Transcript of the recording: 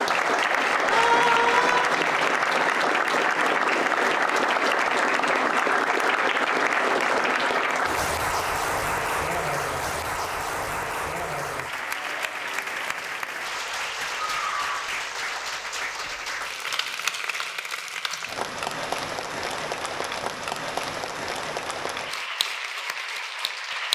(no speech)